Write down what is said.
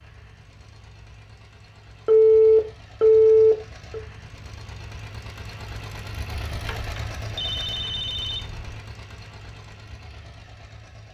(no speech)